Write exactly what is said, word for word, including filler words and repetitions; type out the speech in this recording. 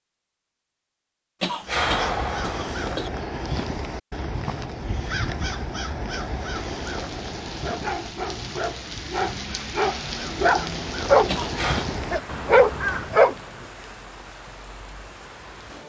(no speech)